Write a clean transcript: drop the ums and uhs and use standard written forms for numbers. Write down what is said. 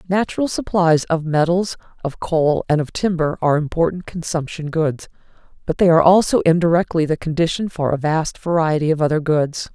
Natural supplies of metals, of coal, and of timber are important consumption goods, but they are also indirectly the condition for a vast variety of other goods.